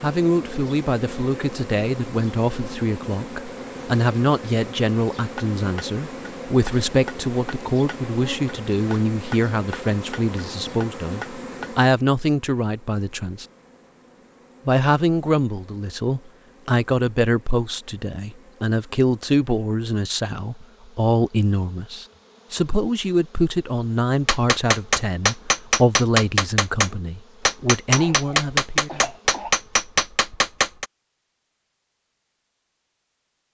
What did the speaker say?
Having wrote fully by the felucca today that went off at 3 o'clock, and have not yet General Acton's answer, with respect to what the court would wish you to do when you hear how the French fleet is disposed of, I have nothing to write by the translation. By having grumbled a little, I got a better post today, and have killed 2 boars and a sow, all enormous. Suppose you had put it on 9 parts out of 10 of the ladies in company, would any one have appeared?